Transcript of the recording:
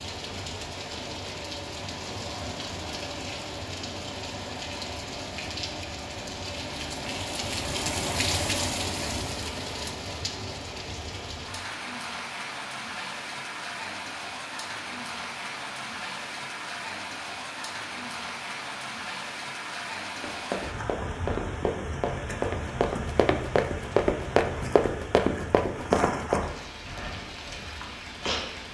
(no speech)